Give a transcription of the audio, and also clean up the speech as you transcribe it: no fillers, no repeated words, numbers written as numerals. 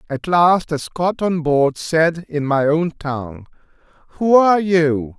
At last a Scot on board said in my own tongue, "Who are you?"